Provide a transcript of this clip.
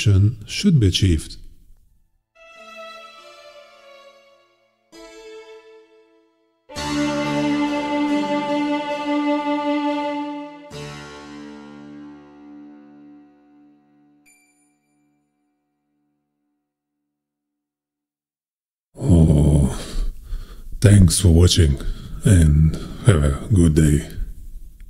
should be achieved. Thanks for watching and have a good day.